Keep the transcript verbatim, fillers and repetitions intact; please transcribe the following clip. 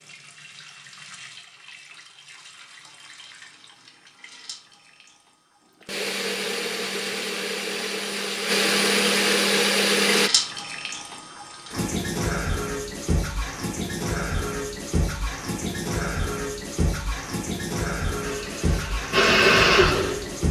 (no speech)